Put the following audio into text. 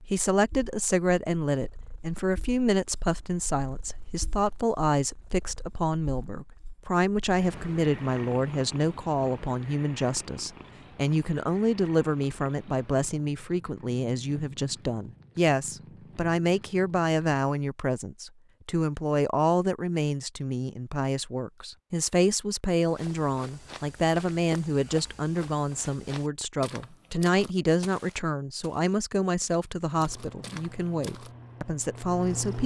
He selected a cigarette and lit it, and for a few minutes puffed in silence, his thoughtful eyes fixed upon Milburgh. "Crime which I have committed, my lord, has no call upon human justice, and you can only deliver me from it by blessing me frequently, as you have just done. Yes, but I make hereby a vow in your presence, to employ all that remains to me in pious works." His face was pale and drawn, like that of a man who had just undergone some inward struggle. "Tonight he does not return, so I must go myself to the hospital. You can wait." It happens that following so